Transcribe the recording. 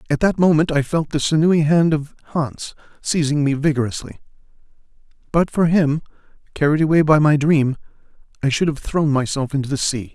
At that moment I felt the sinewy hand of Hans seizing me vigorously. But for him, carried away by my dream, I should have thrown myself into the sea.